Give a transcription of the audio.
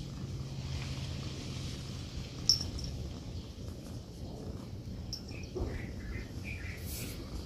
(no speech)